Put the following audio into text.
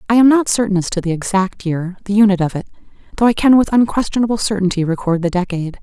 I am not certain as to the exact year, the unit of it, though I can with unquestionable certainty record the decade.